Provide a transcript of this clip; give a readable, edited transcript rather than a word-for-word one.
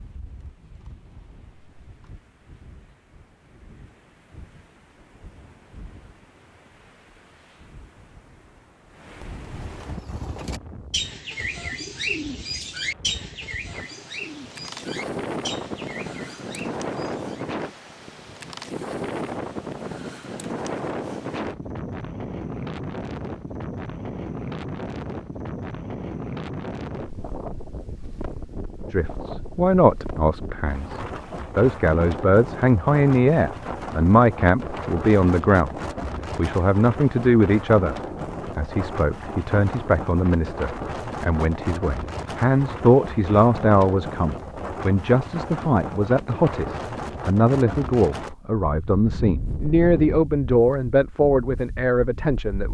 Drifts. Why not? Asked Hans. Those gallows birds hang high in the air, and my camp will be on the ground. We shall have nothing to do with each other. As he spoke, he turned his back on the minister and went his way. Hans thought his last hour was come, when just as the fight was at the hottest, another little dwarf arrived on the scene. Near the open door and bent forward with an air of attention that